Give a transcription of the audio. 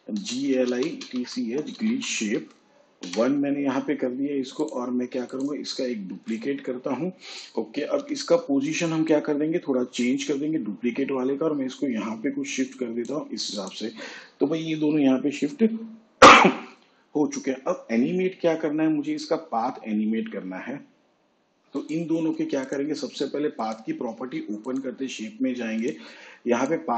GLITCH glitch shape 1 मैंने यहाँ पे कर दिया इसको, और मैं क्या करूंगा इसका एक डुप्लीकेट करता हूँ। ओके, अब इसका पोजीशन हम क्या कर देंगे, थोड़ा चेंज कर देंगे डुप्लीकेट वाले का, और मैं इसको यहाँ पे कुछ शिफ्ट कर देता हूँ इस हिसाब से। तो भाई ये दोनों यहाँ पे शिफ्ट हो चुके हैं। अब एनिमेट क्या करना है, मुझे इसका पाथ एनिमेट करना है। तो इन दोनों के क्या करेंगे, सबसे पहले पाथ की प्रॉपर्टी ओपन करते शेप में जाएंगे, यहाँ पे